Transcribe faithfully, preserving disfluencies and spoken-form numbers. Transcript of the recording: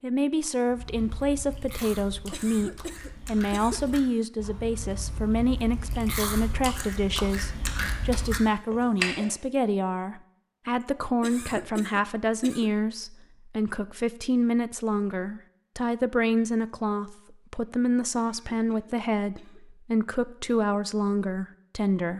It may be served in place of potatoes with meat, and may also be used as a basis for many inexpensive and attractive dishes, just as macaroni and spaghetti are. Add the corn cut from half a dozen ears, and cook fifteen minutes longer. Tie the brains in a cloth, put them in the saucepan with the head, and cook two hours longer, tender.